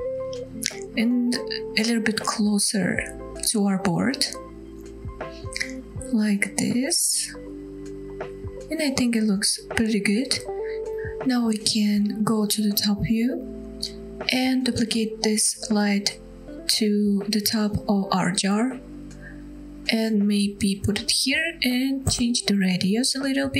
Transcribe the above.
and a little bit closer to our board, like this, and I think it looks pretty good. Now we can go to the top view and duplicate this light to the top of our jar, and maybe put it here and change the radius a little bit.